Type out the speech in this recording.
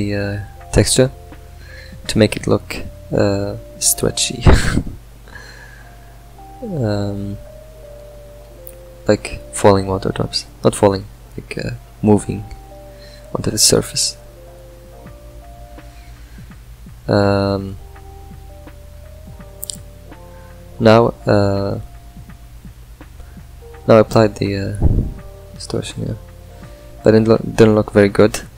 the texture to make it look stretchy. Like falling water drops. Not falling, like moving onto the surface. Now I applied the distortion here, but it didn't look very good.